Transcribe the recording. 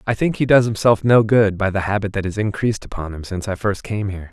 I think he does himself no good by the habit that has increased upon him since I first came here.